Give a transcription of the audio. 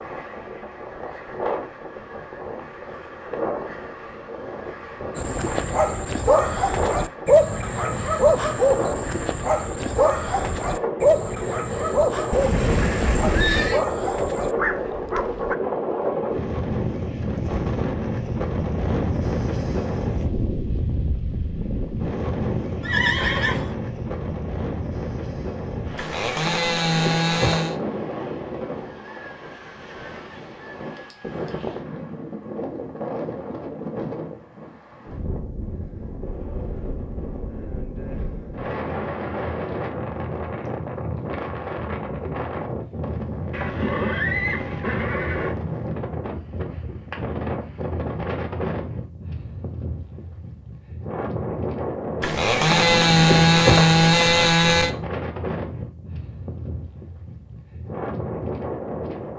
(no speech)